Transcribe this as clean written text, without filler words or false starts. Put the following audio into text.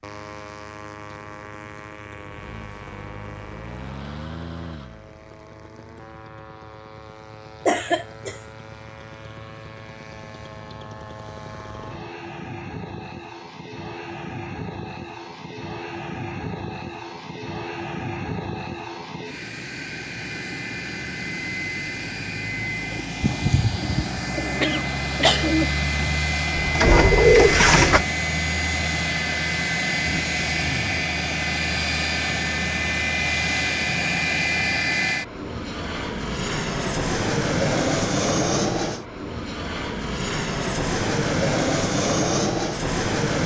(no speech)